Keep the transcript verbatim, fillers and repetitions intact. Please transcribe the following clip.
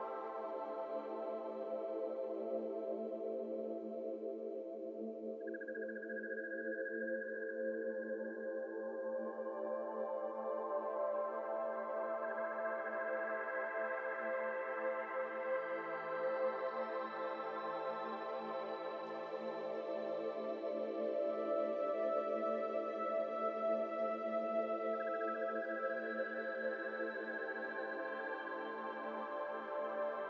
(no speech)